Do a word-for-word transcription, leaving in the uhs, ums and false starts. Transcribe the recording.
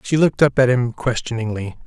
She looked up at him questioningly.